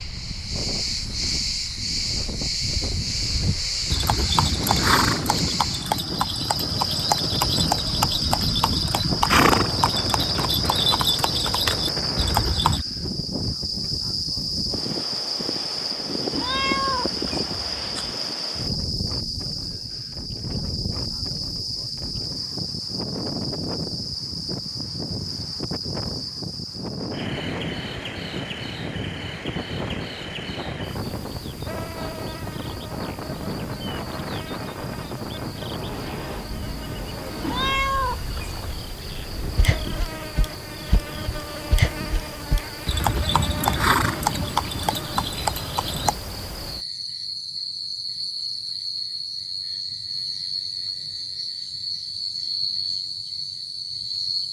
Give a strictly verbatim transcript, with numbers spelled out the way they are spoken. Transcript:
(no speech)